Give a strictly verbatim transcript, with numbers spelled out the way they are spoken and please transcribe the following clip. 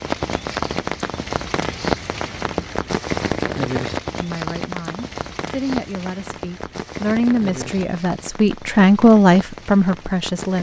In my right mind, sitting at your lotus feet, learning the mystery of that sweet, tranquil life from her precious lips.